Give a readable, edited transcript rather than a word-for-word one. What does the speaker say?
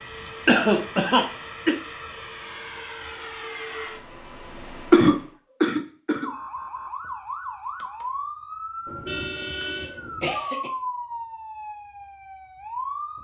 (no speech)